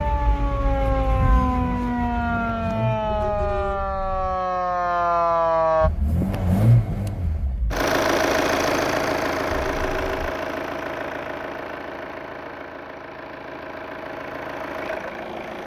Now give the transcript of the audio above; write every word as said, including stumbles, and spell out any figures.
(no speech)